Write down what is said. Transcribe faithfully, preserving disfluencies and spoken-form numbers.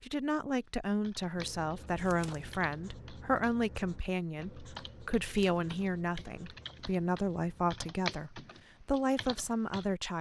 She did not like to own to herself that her only friend, her only companion, could feel and hear nothing, be another life altogether, the life of some other child.